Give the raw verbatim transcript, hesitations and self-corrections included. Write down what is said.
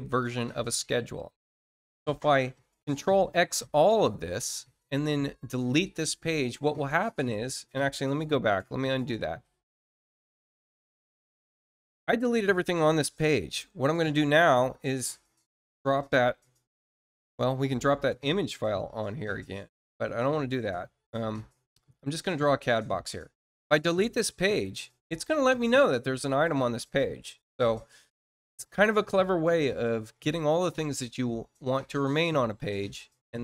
version of a schedule. So if I control X all of this and then delete this page, what will happen is, and actually let me go back, let me undo that. I deleted everything on this page. What I'm going to do now is drop that, well, we can drop that image file on here again, but I don't want to do that. Um, I'm just going to draw a C A D box here. If I delete this page, it's going to let me know that there's an item on this page. So it's kind of a clever way of getting all the things that you want to remain on a page